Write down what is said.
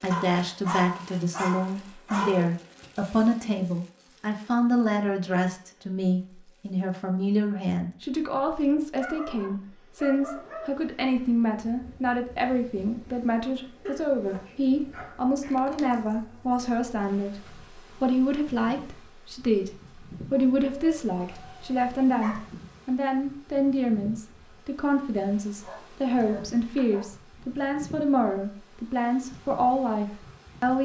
I dashed back into the salon, and there, upon a table, I found a letter addressed to me in her familiar hand. She took all things as they came, since how could anything matter now that everything that mattered was over? He, almost more than ever, was her standard. What he would have liked, she did. What he would have disliked, she left undone. And then the endearments, the confidences, the hopes and fears, the plans for the morrow, the plans for all life.